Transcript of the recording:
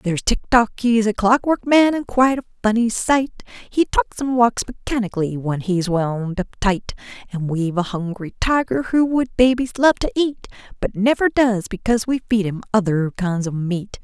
There's Tick-Tock, he's a clockwork man and quite a funny sight. He talks and walks mechanically when he's wound up tight. And we've a hungry tiger who would babies love to eat, but never does because we feed him other kinds of meat.